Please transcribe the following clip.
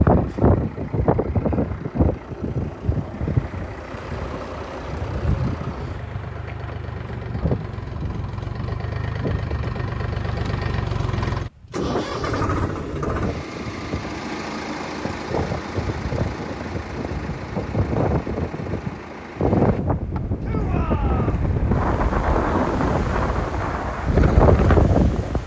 (no speech)